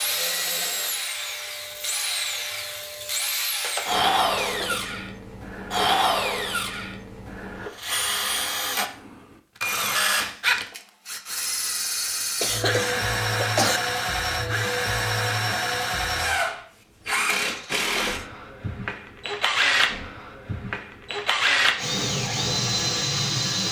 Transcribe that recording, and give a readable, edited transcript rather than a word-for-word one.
(no speech)